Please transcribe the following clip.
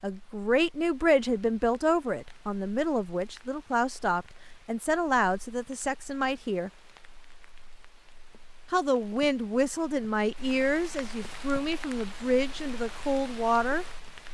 A great new bridge had been built over it, on the middle of which Little Klaus stopped and said aloud so that the sexton might hear, "How the wind whistled in my ears as you threw me from the bridge into the cold water!